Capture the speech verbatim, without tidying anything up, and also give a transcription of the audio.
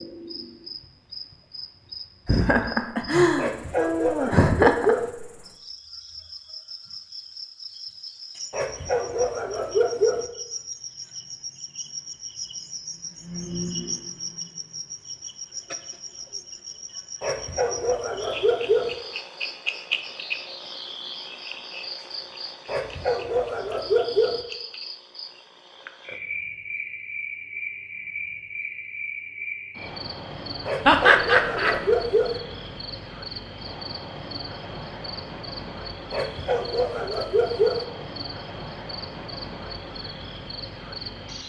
(no speech)